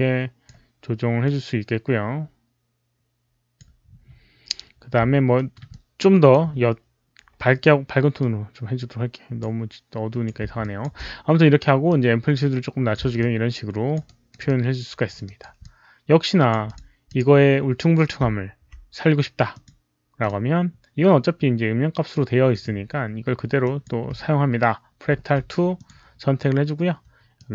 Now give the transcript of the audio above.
조정을 해줄 수 있겠고요. 그 다음에 뭐 좀 더 밝은 톤으로 좀 해주도록 할게요. 너무 어두우니까 이상하네요. 아무튼 이렇게 하고 이제 앰플리튜드를 조금 낮춰주게 되면 이런 식으로 표현을 해줄 수가 있습니다. 역시나 이거의 울퉁불퉁함을 살리고 싶다 라고 하면 이건 어차피 이제 음영값으로 되어 있으니까 이걸 그대로 또 사용합니다. 프랙탈 2 선택을 해주고요.